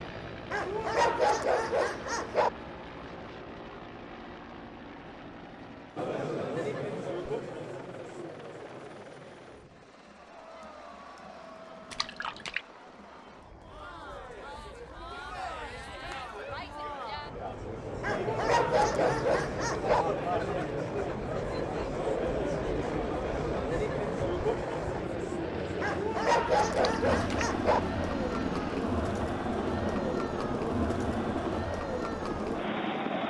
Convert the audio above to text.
(no speech)